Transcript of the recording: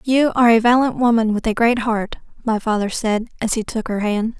"You are a valiant woman with a great heart," my father said as he took her hand.